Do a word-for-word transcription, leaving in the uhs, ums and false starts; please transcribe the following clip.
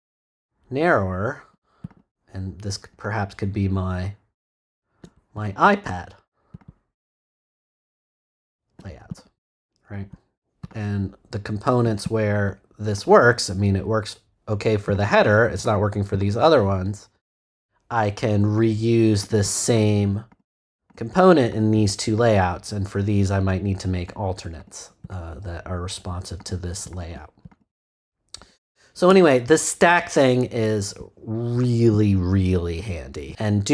narrower, and this perhaps could be my my iPad layout, right? And the components where this works, I mean, it works okay for the header, it's not working for these other ones. I can reuse the same component in these two layouts, and for these I might need to make alternates uh, that are responsive to this layout. So anyway, this stack thing is really, really handy, and do